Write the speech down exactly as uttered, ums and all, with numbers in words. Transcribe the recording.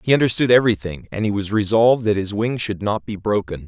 He understood everything, and he was resolved that his wing should not be broken.